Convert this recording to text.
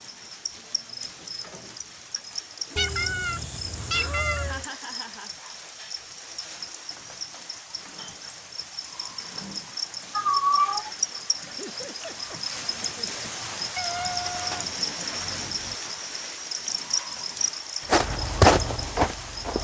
(no speech)